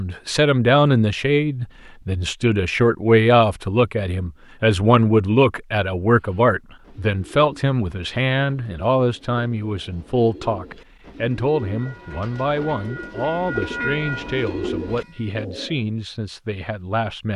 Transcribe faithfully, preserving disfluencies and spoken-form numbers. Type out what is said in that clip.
set him down in the shade, then stood a short way off to look at him as one would look at a work of art, then felt him with his hand, and all this time he was in full talk, and told him, one by one, all the strange tales of what he had seen since they had last met.